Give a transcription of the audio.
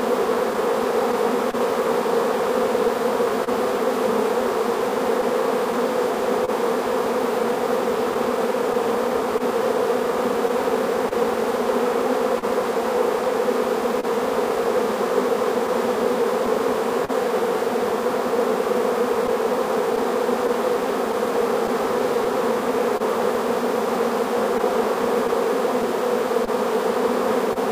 (no speech)